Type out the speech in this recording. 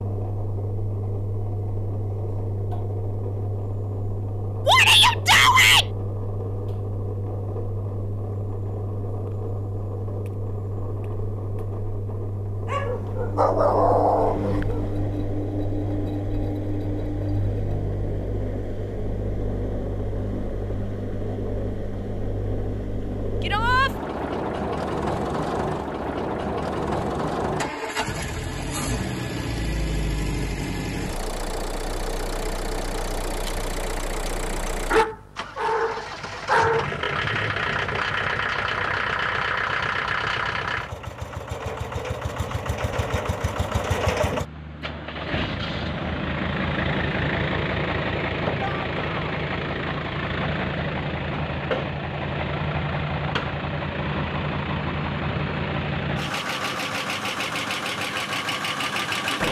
What are you doing? Get off!